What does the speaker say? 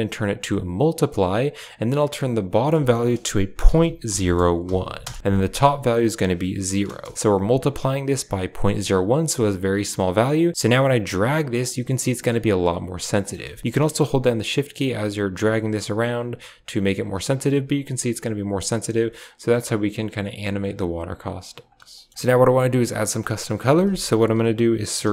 and turn it to a multiply, and then I'll turn the bottom value to a 0.01, and then the top value is going to be 0. So we're multiplying this by 0.01, so it's a very small value. So now when I drag this, you can see it's going to be a lot more sensitive. You can also hold down the shift key as you're dragging this around to make it more sensitive, but you can see it's going to be more sensitive. So that's how we can kind of animate the water caustics. So now what I want to do is add some custom colors. So what I'm going to do is search